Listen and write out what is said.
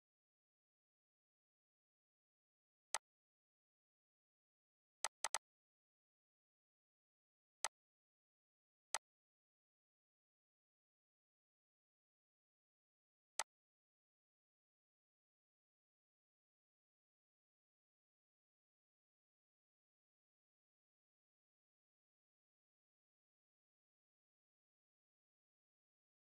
(no speech)